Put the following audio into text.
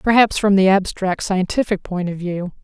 perhaps from the abstract scientific point of view.